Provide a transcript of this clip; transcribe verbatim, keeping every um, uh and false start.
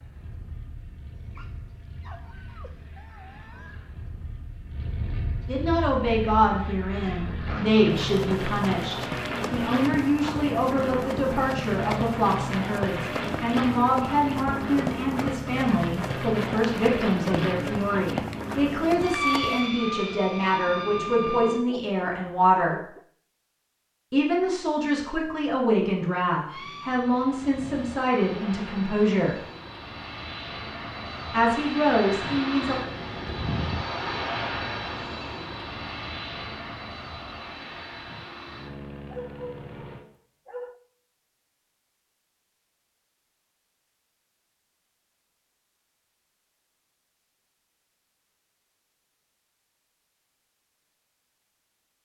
Did not obey God herein, they should be punished. The owner usually overlooked the departure of the flocks and herds, and the mob had marked him and his family for the first victims of their fury. They cleared the sea and beach of dead matter, which would poison the air and water. Even the soldiers' quickly awakened wrath had long since subsided into composure. As he rose, he meets a